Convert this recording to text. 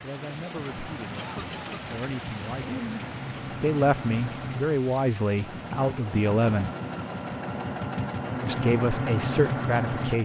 Was I never repeated it, or anything like it. They left me, very wisely, out of the 11. This gave us a certain gratification.